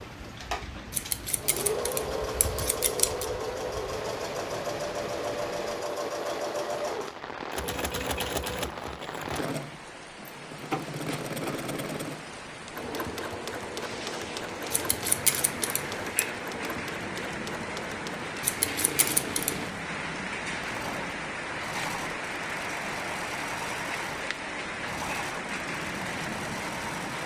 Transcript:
(no speech)